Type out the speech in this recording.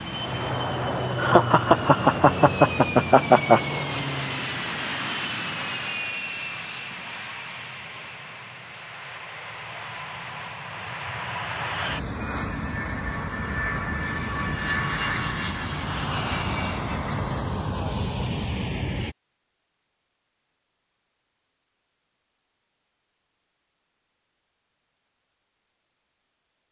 (no speech)